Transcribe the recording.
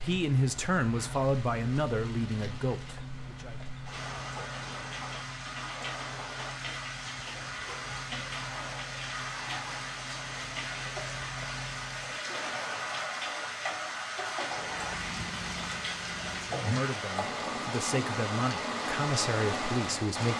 He, in his turn, was followed by another leading a goat. Murdered them for the sake of their money. The commissary of police, who was making